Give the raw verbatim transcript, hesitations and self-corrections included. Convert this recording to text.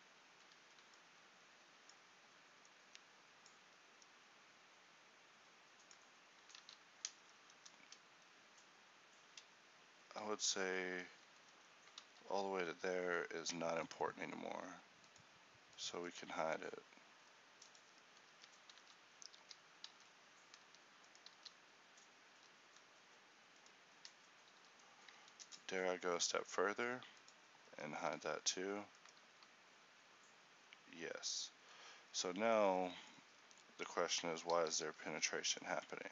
I would say all the way to there is not important anymore, so we can hide it. Dare I go a step further and hide that too? Yes. So now the question is, why is there penetration happening?